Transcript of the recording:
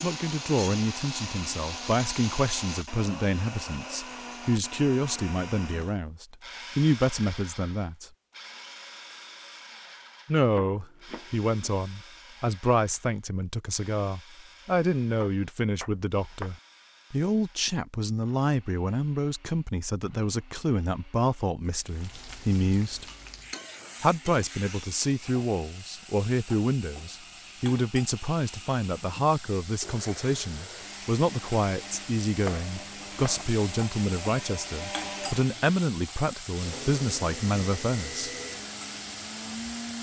not going to draw any attention to himself by asking questions of present-day inhabitants, whose curiosity might then be aroused. He knew better methods than that. "No," he went on, as Bryce thanked him and took a cigar. "I didn't know you'd finish with the doctor." The old chap was in the library when Ambrose Company said that there was a clue in that Barthorpe mystery, he mused. Had Bryce been able to see through walls, or hear through windows, he would have been surprised to find that the hardcore of this consultation was not the quiet, easygoing, gossipy old gentleman of Wrychester, but an eminently practical and businesslike man of affairs.